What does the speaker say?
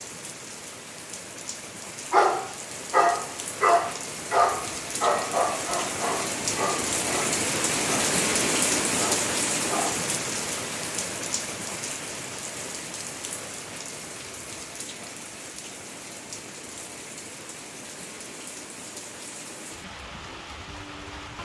(no speech)